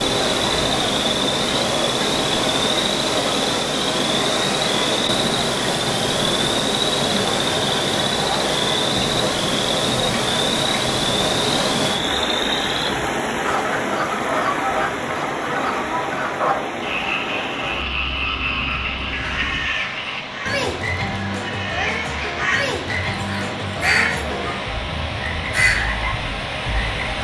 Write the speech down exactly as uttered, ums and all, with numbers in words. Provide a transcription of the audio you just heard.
(no speech)